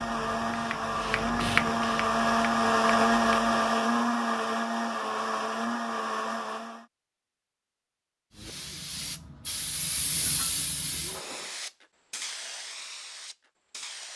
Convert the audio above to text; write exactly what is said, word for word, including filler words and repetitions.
(no speech)